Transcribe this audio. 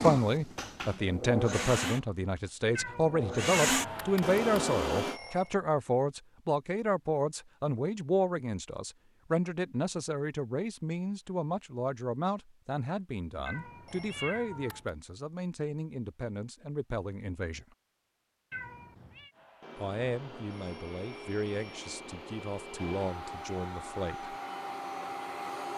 Finally, that the intent of the President of the United States already developed to invade our soil, capture our forts, blockade our ports, and wage war against us, rendered it necessary to raise means to a much larger amount than had been done to defray the expenses of maintaining independence and repelling invasion. I am, you may believe, very anxious to get off Toulon to join the fleet.